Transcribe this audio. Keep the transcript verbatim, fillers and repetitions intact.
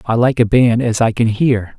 I like a band as I can hear.